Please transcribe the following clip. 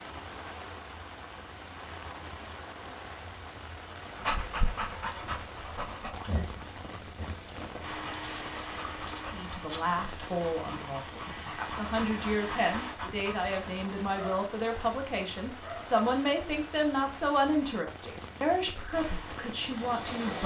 The last hole on the wall. Perhaps 100 years hence, the date I have named in my will for their publication, someone may think them not so uninteresting. What parish purpose could she want to